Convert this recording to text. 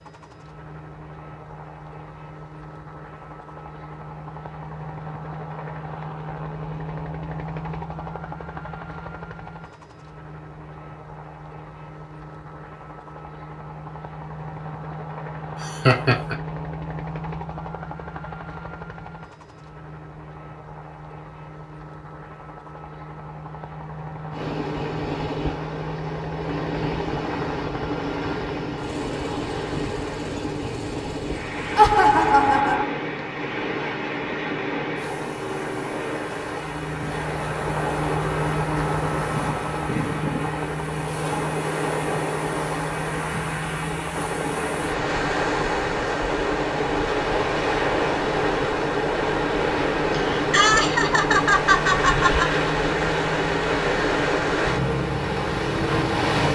(no speech)